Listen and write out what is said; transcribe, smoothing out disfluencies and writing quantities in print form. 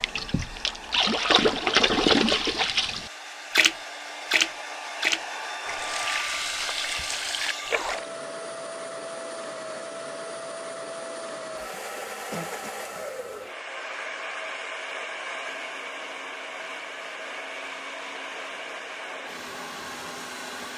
(no speech)